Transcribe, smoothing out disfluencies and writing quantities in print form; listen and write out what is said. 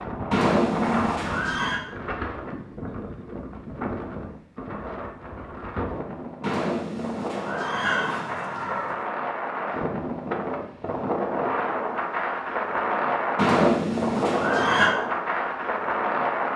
(no speech)